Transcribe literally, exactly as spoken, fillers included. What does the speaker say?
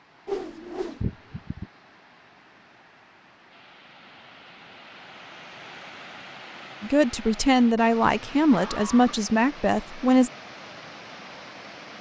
Good to pretend that I like Hamlet as much as Macbeth when his